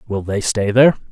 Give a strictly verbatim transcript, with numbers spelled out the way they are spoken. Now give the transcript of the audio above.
Will they stay there?